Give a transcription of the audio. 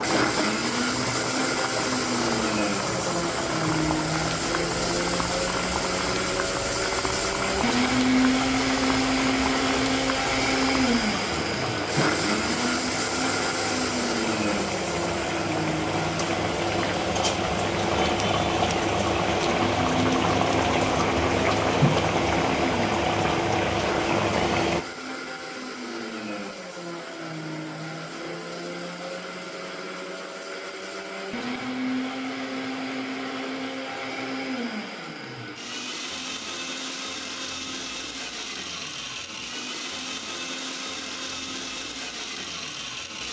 (no speech)